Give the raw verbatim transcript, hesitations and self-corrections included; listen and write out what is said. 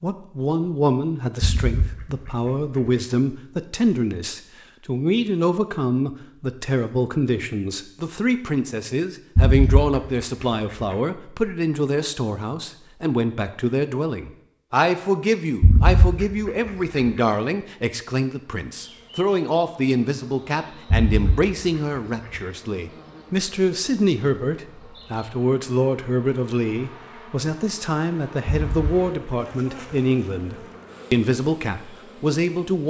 What one woman had the strength, the power, the wisdom, the tenderness to meet and overcome the terrible conditions? The three princesses, having drawn up their supply of flour, put it into their storehouse, and went back to their dwelling. "I forgive you, I forgive you everything, darling!" exclaimed the prince, throwing off the invisible cap and embracing her rapturously. Mister Sidney Herbert, afterwards Lord Herbert of Lea, was at this time at the head of the War Department in England. The invisible cap was able to